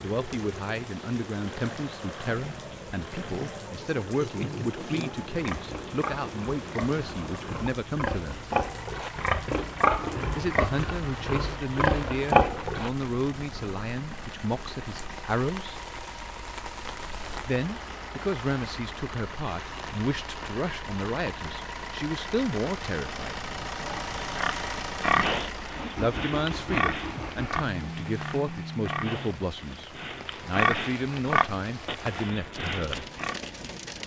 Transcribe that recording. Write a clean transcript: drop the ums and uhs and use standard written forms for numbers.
wealthy would hide in underground temples through terror, and people, instead of working, would flee to caves, look out and wait for mercy which would never come to them. Is it the hunter who chases the noonday deer and on the road meets a lion which mocks at his arrows? Then, because Ramesses took her part and wished to rush on the rioters, she was still more terrified. Love demands freedom and time to give forth its most beautiful blossoms. Neither freedom nor time had been left to her.